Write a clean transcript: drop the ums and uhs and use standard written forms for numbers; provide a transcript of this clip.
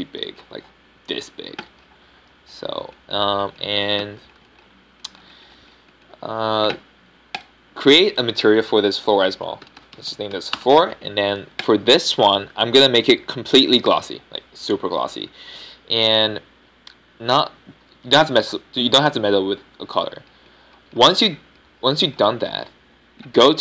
big, like this big. So create a material for this fluoresce ball. Let's just name this 4, and then for this one, I'm gonna make it completely glossy, like super glossy, and you don't have to meddle with a color. Once you've done that, go